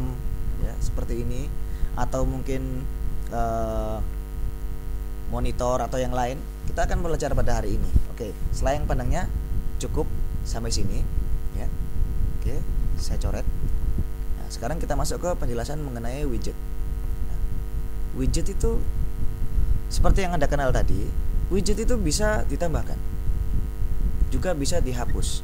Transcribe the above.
ya seperti ini, atau mungkin monitor atau yang lain, kita akan belajar pada hari ini. Oke, selain pandangnya cukup sampai sini ya. Oke, saya coret. Nah, sekarang kita masuk ke penjelasan mengenai widget. Nah, widget itu seperti yang Anda kenal tadi, widget itu bisa ditambahkan, juga bisa dihapus.